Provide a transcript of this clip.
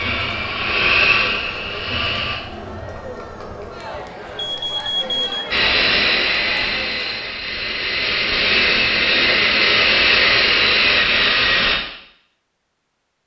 (no speech)